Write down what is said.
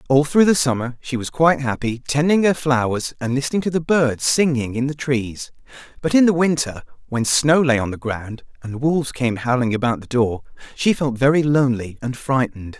All through the summer, she was quite happy, tending her flowers and listening to the birds singing in the trees. But in the winter, when snow lay on the ground and wolves came howling about the door, she felt very lonely and frightened.